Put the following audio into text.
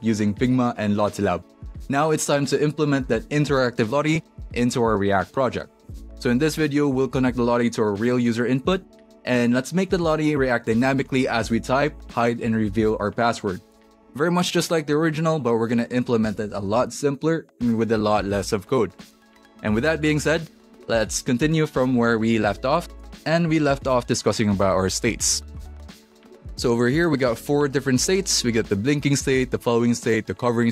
using Figma and LotteLab. Now it's time to implement that interactive Lottie into our React project. So in this video, we'll connect the Lottie to our real user input, and let's make the Lottie react dynamically as we type, hide, and reveal our password. Very much just like the original, but we're going to implement it a lot simpler and with a lot less of code. And with that being said, let's continue from where we left off, and we left off discussing about our states. So over here, we got 4 different states. We got the blinking state, the following state, the covering